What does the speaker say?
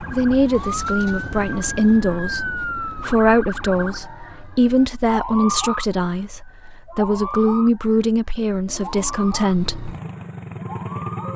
They needed this gleam of brightness indoors, for out of doors, even to their uninstructed eyes, there was a gloomy brooding appearance of discontent.